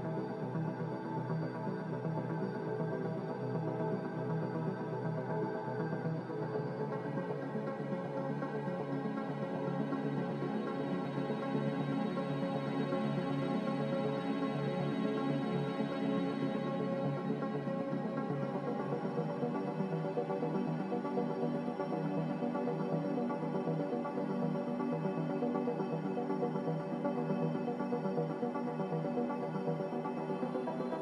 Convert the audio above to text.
(no speech)